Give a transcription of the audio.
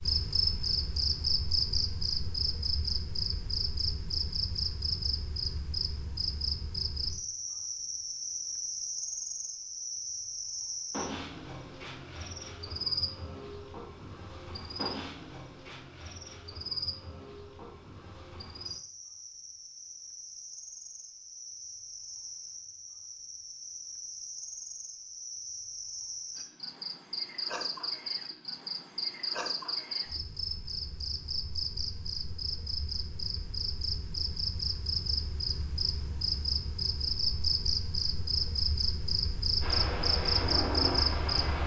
(no speech)